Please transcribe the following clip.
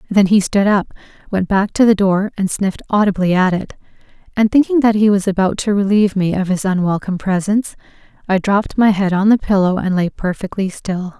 Then he stood up, went back to the door, and sniffed audibly at it. And thinking that he was about to relieve me of his unwelcome presence, I dropped my head on the pillow and lay perfectly still.